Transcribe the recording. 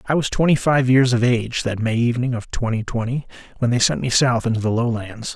I was 25 years of age that May evening of 2020 when they sent me south into the lowlands.